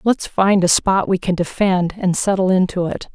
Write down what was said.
Let's find a spot we can defend and settle into it.